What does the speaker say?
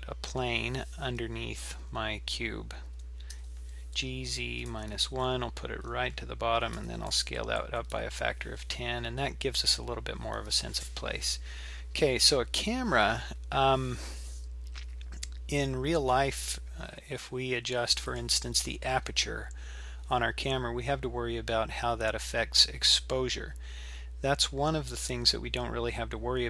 a plane underneath my cube. GZ minus 1, I'll put it right to the bottom, and then I'll scale that up by a factor of 10, and that gives us a little bit more of a sense of place. Okay, so a camera, in real life, if we adjust, for instance, the aperture on our camera, we have to worry about how that affects exposure. That's one of the things that we don't really have to worry